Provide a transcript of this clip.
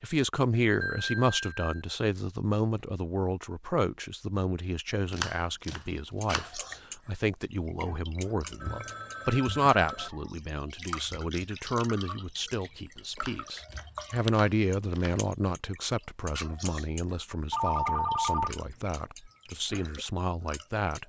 If he has come here, as he must have done, to say that the moment of the world's reproach is the moment he has chosen to ask you to be his wife, I think that you will owe him more than love. But he was not absolutely bound to do so, and he determined that he would still keep his peace. I have an idea that a man ought not to accept a present of money unless from his father or somebody like that. To have seen her smile like that